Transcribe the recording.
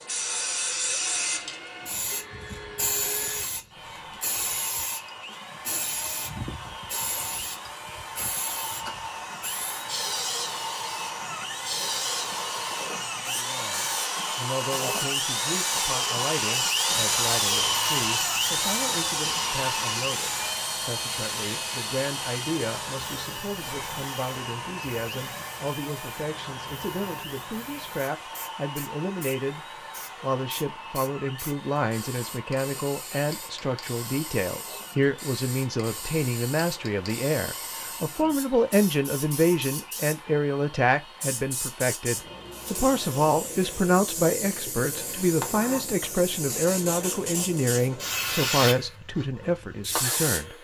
Although we're going to group alighting, as lighting is free, the final incident is passed unnoticed. Consequently, the grand idea must be supported with unbounded enthusiasm. All the imperfections incidental to the previous craft had been eliminated, while the ship followed improved lines in its mechanical and structural details. Here was a means of obtaining the mastery of the air. A formidable engine of invasion and aerial attack had been perfected. The Parseval is pronounced by experts to be the finest expression of aeronautical engineering so far as Teuton effort is concerned.